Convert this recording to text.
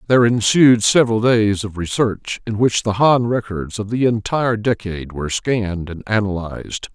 There ensued several days of research in which the Han records of the entire decade were scanned and analyzed.